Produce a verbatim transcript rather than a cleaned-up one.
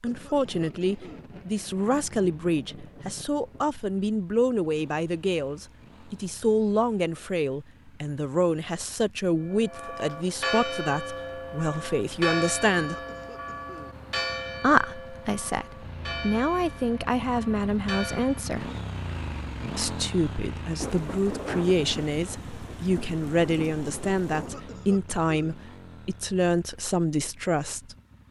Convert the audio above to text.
Unfortunately, this rascally bridge has so often been blown away by the gales. It is so long and frail, and the Rhone has such a width at this spot that, well, Faith, you understand. Ah, I said. Now I think I have Madame How's answer. Stupid as the brute creation is, you can readily understand that, in time, it learnt some distrust.